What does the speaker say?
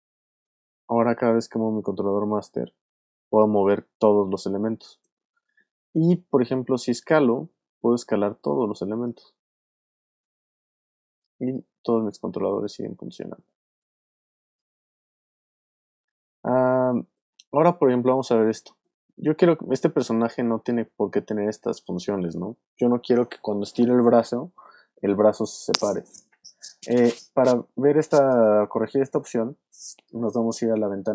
Ahora cada vez que muevo mi controlador master, puedo mover todos los elementos. Y, por ejemplo, si escalo, puedo escalar todos los elementos. Y todos mis controladores siguen funcionando. Ahora, por ejemplo, vamos a ver esto. Yo quiero que este personaje no tiene por qué tener estas funciones, ¿no? Yo no quiero que cuando estire el brazo se separe. Para ver corregir esta opción, nos vamos a ir a la ventana